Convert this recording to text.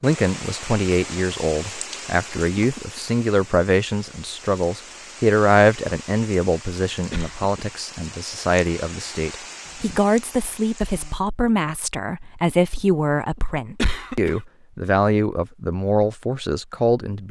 Lincoln was 28 years old. After a youth of singular privations and struggles, he had arrived at an enviable position in the politics and the society of the state. He guards the sleep of his pauper master as if he were a prince. The value of the moral forces called into